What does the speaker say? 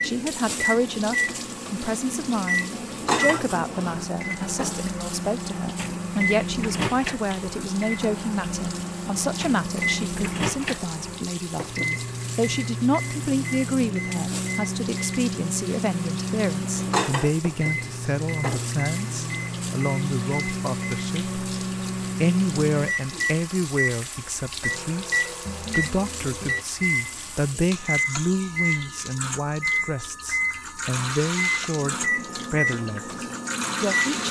She had had courage enough and presence of mind to joke about the matter when her sister-in-law spoke to her, and yet she was quite aware that it was no joking matter. On such a matter she could sympathise with Lady Lufton, though she did not completely agree with her as to the expediency of any interference. When they began to settle on the sands along the rope of the ship, anywhere and everywhere except the trees, the doctor could see that they had blue wings and wide crests and very short feather legs. Yet each